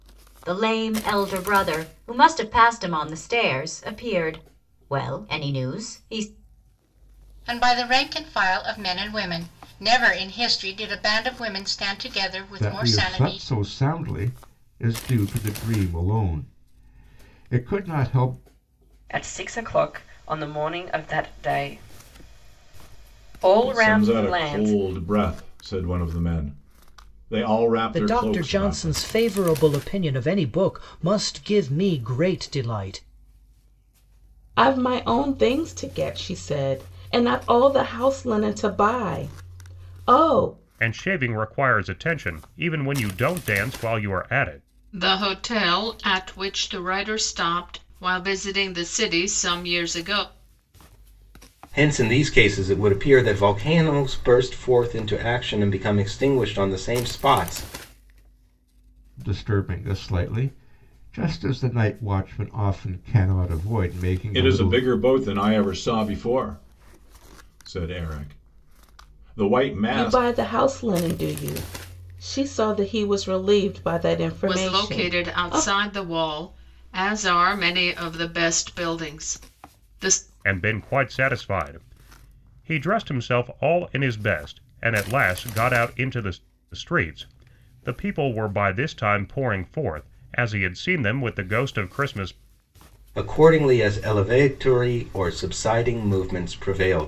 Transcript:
The lame elder brother, who must have passed him on the stairs, appeared. "Well, any news?" And by the rank and file of men and women. Never in history did a band of women stand together with more sanity. That we have slept so soundly is due to the dream alone. It could not help. At 6 o'clock on the morning of that day, all around the land. "A cold breath," said one of the men. They all wrapped their cloaks. Dr. Johnson's favorable opinion of any book must give me great delight. "I've my own things to get," she said, "and not all the house linen to buy. Oh!" And shaving requires attention, even when you don't dance while you are at it. The hotel at which the writer stopped while visiting the city some years ago. Hence, in these cases, it would appear that volcanoes burst forth into action and become extinguished on the same spots. Disturbing us slightly, just as the night watchman often cannot avoid making. "It is a bigger boat than I ever saw before," said Eric. "The white mask." "You buy the house linen, do you?" She saw that he was relieved by that information. "Was located outside the wall, as are many of the best buildings." And been quite satisfied. He dressed himself all in his best, and at last got out into the streets. The people were by this time pouring forth, as he had seen them with the ghost of Christmas. Accordingly, as elevatory or subsiding movements prevailed.